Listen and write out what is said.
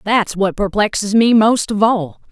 That's what perplexes me most of all.